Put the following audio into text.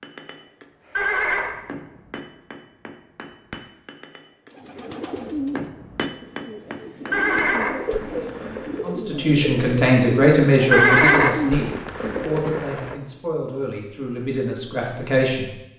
The constitution contains a greater measure of tenderness needed, or that they have been spoiled early through libidinous gratification.